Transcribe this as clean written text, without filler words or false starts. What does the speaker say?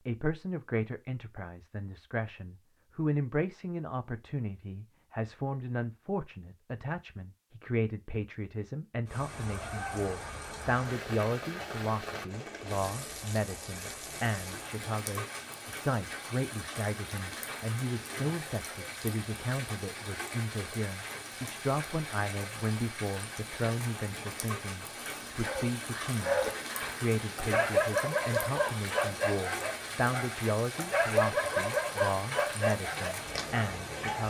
A person of greater enterprise than discretion, who in embracing an opportunity has formed an unfortunate attachment. He created patriotism and taught the nations war, founded theology, philosophy, law, medicine, and Chicago. Sight greatly staggered him, and he was so affected that his account of it was incoherent. Each dropped one eyelid when before the throne he ventured thinking, would please the king. Created patriotism and taught the nations war, founded theology, philosophy, law, medicine, and Chicago.